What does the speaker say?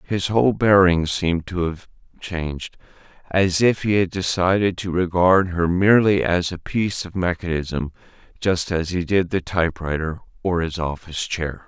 His whole bearing seemed to have changed, as if he had decided to regard her merely as a piece of mechanism, just as he did the typewriter or his office chair.